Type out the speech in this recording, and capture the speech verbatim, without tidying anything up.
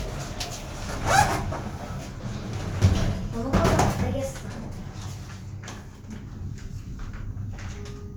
(no speech)